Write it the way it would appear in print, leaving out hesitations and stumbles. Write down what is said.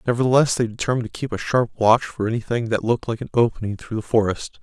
Nevertheless, they determined to keep a sharp watch for anything that looked like an opening through the forest.